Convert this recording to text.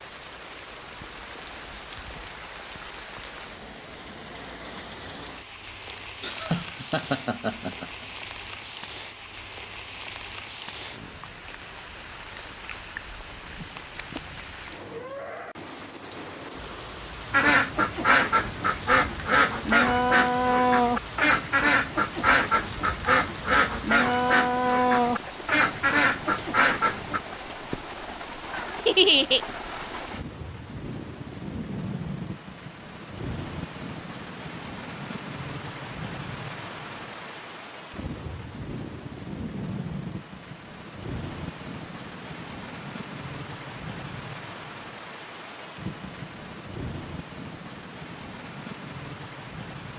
(no speech)